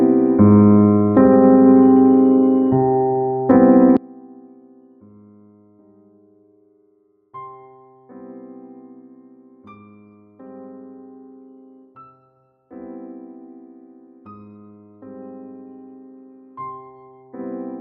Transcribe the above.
(no speech)